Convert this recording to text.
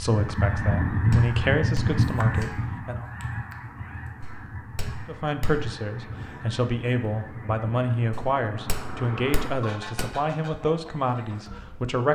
also expects that when he carries his goods to market, he'll find purchasers and shall be able, by the money he acquires, to engage others to supply him with those commodities which are